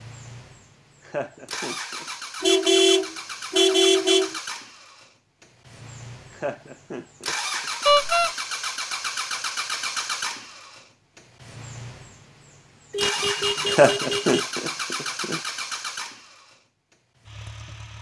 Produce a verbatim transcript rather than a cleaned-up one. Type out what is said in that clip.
Ha ha ha.